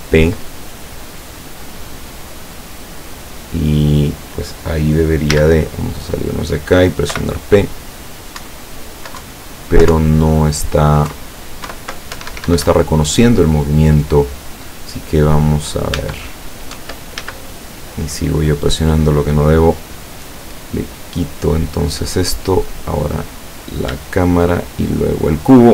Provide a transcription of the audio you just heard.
P. Y pues ahí debería de, vamos a salirnos de acá y presionar P, pero no está reconociendo el movimiento, así que vamos a ver, y sigo yo presionando lo que no debo. Le quito entonces esto, ahora la cámara y luego el cubo,